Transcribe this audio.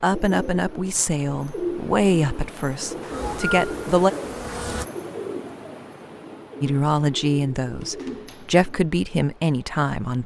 Up and up and up we sailed, way up at first, to get the meteorology and those. Jeff could beat him any time on